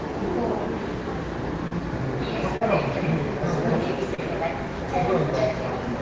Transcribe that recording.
(no speech)